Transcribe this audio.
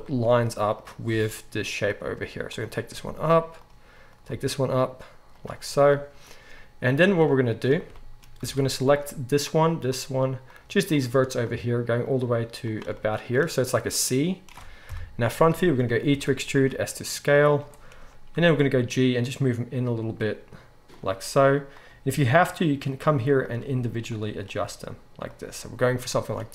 lines up with this shape over here. So we're gonna take this one up, like so. And then what we're gonna do is we're gonna select this one, just these verts over here, going all the way to about here. So it's like a C. Now front view, we're gonna go E to extrude, S to scale, and then we're gonna go G and just move them in a little bit, like so. If you have to, you can come here and individually adjust them like this. So we're going for something like